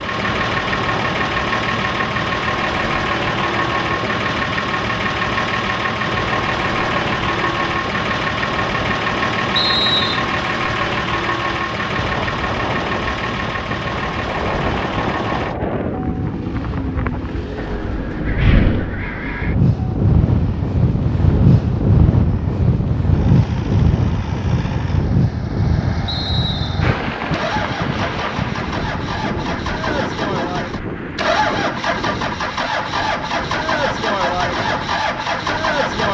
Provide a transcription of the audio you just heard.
(no speech)